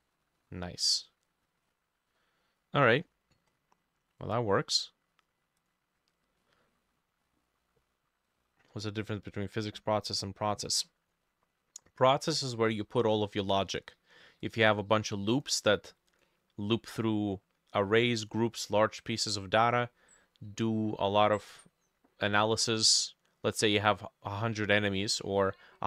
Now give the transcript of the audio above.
Nice. All right. Well, that works. What's the difference between physics process and process? Process is where you put all of your logic. If you have a bunch of loops that loop through arrays, groups, large pieces of data, do a lot of analysis. Let's say you have 100 enemies or